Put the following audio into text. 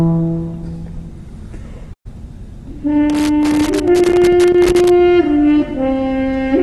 (no speech)